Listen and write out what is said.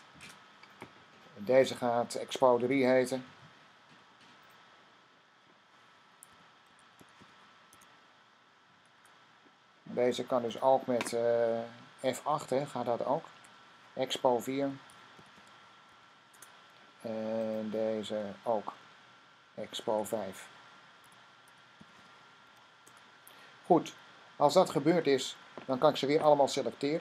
Deze gaat Exploderie heten. Deze kan dus ook met F8, hè, gaat dat ook. Expo 4. En deze ook. Expo 5. Goed, als dat gebeurd is, dan kan ik ze weer allemaal selecteren.